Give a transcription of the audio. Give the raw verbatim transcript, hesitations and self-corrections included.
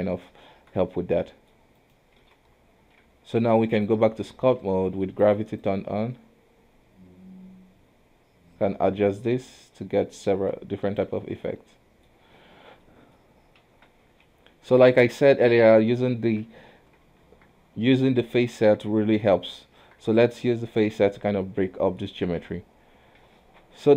of help with that. So now we can go back to sculpt mode with gravity turned on. Can adjust this to get several different type of effects. So like I said earlier, using the using the face set really helps. So let's use the face set to kind of break up this geometry. So